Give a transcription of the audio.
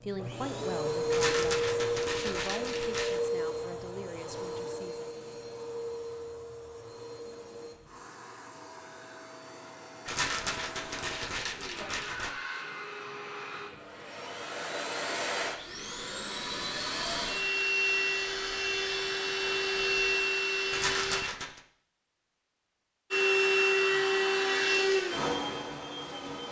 feeling quite well with projects. She was all impatience now for a delirious winter season.